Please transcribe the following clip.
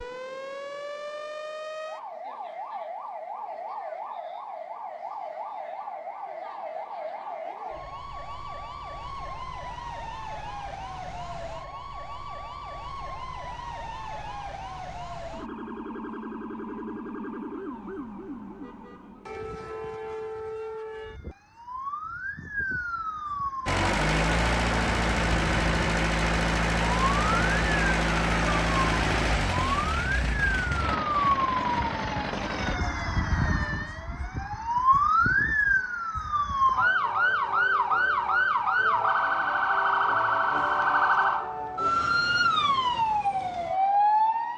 (no speech)